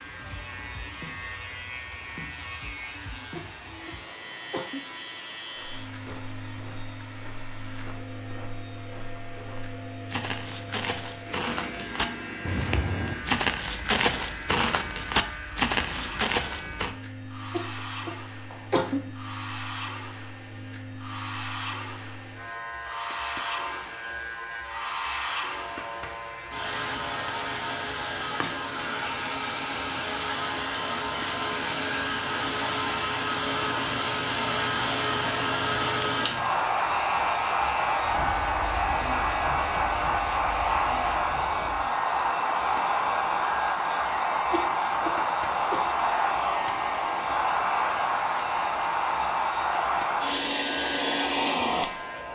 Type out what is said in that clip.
(no speech)